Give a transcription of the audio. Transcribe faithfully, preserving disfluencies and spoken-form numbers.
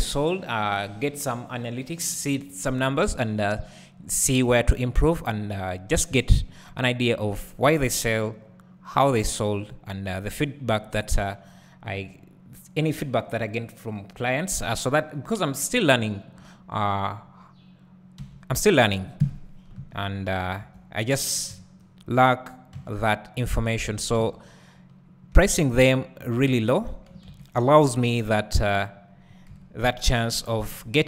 solved, uh, get some analytics, see some numbers, and uh, see where to improve, and uh, just get an idea of why they sell, how they sold, and uh, the feedback that uh, I any feedback that I get from clients, uh, so that because I'm still learning, uh, I'm still learning, and uh, I just lack that information. So pricing them really low allows me that uh, that chance of getting